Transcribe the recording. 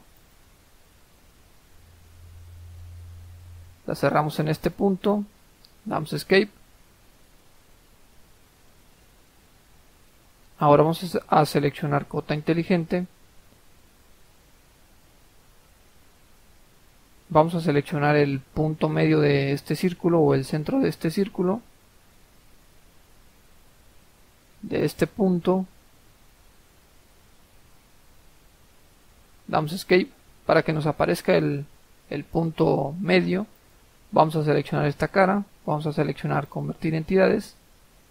La cerramos en este punto, damos escape. Ahora vamos a seleccionar cota inteligente. Vamos a seleccionar el punto medio de este círculo o el centro de este círculo. De este punto damos escape para que nos aparezca el punto medio. Vamos a seleccionar esta cara, vamos a seleccionar convertir entidades